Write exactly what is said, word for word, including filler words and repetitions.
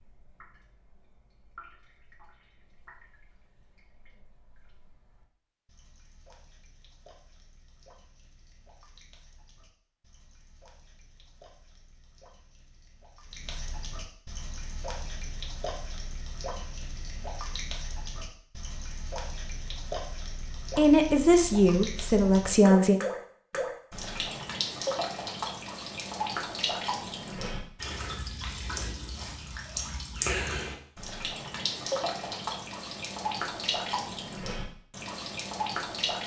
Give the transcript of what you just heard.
Anna, is this you? Said Alexia.